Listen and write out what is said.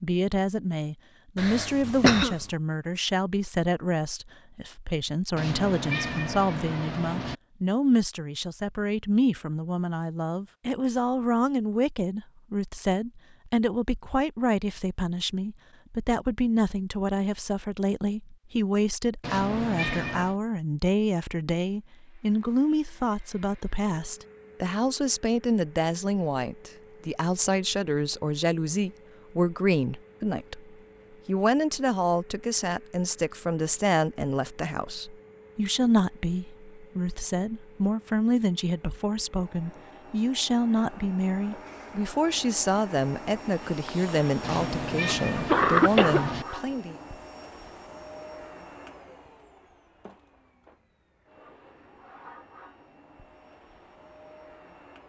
Be it as it may, the mystery of the Winchester murder shall be set at rest, if patience or intelligence can solve the enigma. No mystery shall separate me from the woman I love." "It was all wrong and wicked," Ruth said, "and it will be quite right if they punish me, but that would be nothing to what I have suffered lately." He wasted hour after hour and day after day in gloomy thoughts about the past. The house was painted a dazzling white. The outside shutters, or jalousies, were green. Good night. He went into the hall, took his hat and stick from the stand, and left the house. "You shall not be," Ruth said, more firmly than she had before spoken. "You shall not be, Mary." Before she saw them, Edna could hear them in altercation. The woman plainly...